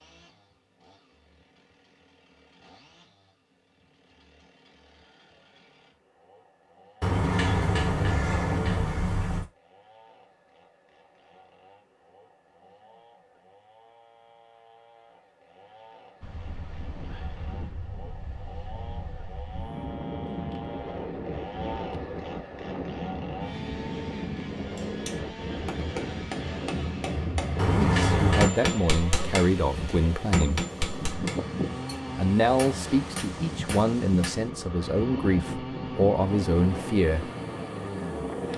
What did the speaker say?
That morning carried off Gwynplaine. And Nell speaks to each one in the sense of his own grief or of his own fear.